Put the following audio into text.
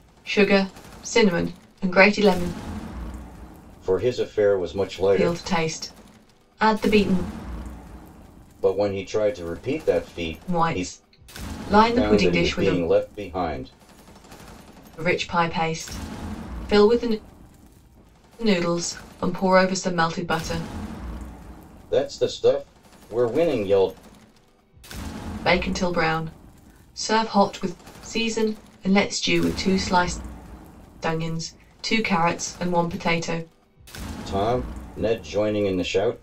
sugar, cinnamon, and grated lemon. For his affair was much lighter. Feel to taste. Add the beaten. But when he tried to repeat that feat, whites. Line the pudding dish with being left behind. A rich pie paste. Fill with the noodles and pour over some melted butter. That's the stuff. We're winning, yelled. Bake until brown. Serve hot with season and let stew with 2 sliced onions, 2 carrots and 1 potato. Tom, Ned joining in the shout.